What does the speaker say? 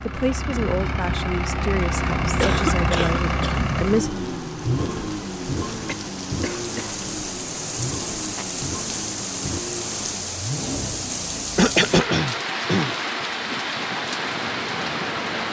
The place was an old-fashioned, mysterious house, such as I delighted in, and Miss